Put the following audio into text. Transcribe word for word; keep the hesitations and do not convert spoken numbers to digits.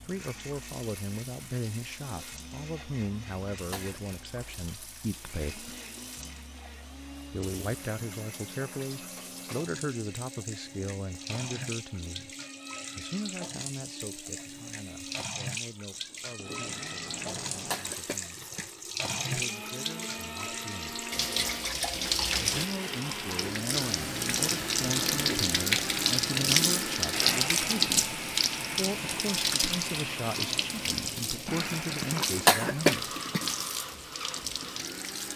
Three or four followed him without bidding his shot, all of whom, however, with one exception, eat the bait. Billy wiped out his rifle carefully, loaded her to the top of his skill, and handed her to me. As soon as I found that soap stick high enough, so I made no further use of the general inquiry went around in order to form some opinion as to the number of shots that would be taken. For, of course, the price of a shot is cheapened in proportion to the increase of that number.